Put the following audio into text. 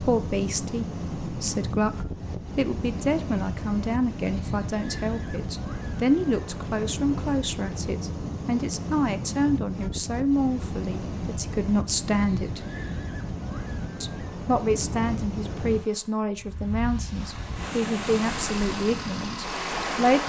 "Poor beastie," said Gluck; "it will be dead when I come down again if I don't help it." Then he looked closer and closer at it, and its eye turned on him so mournfully that he could not stand it. Notwithstanding his previous knowledge of the mountains, he had been absolutely ignorant. Laid